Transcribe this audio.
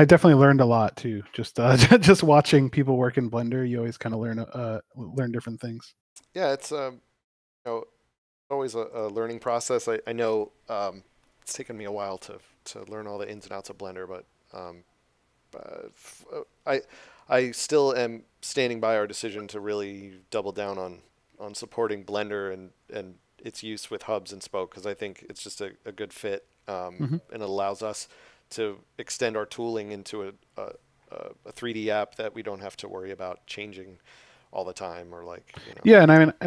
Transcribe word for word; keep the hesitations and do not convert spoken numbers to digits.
I definitely learned a lot too. Just uh, just watching people work in Blender, you always kind of learn uh learn different things. Yeah, it's um, you know, always a, a learning process. I I know um, it's taken me a while to to learn all the ins and outs of Blender, but um, uh, I I still am standing by our decision to really double down on on supporting Blender and and its use with hubs and Spoke, because I think it's just a, a good fit, um, mm-hmm. and it allows us to extend our tooling into a, a, a three D app that we don't have to worry about changing all the time, or like, you know. Yeah, and I mean,